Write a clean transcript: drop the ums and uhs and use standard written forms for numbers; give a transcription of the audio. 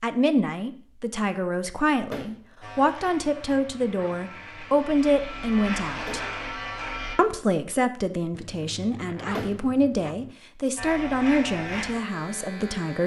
At midnight, the tiger rose quietly, walked on tiptoe to the door, opened it, and went out. Promptly accepted the invitation, and at the appointed day, they started on their journey to the house of the tiger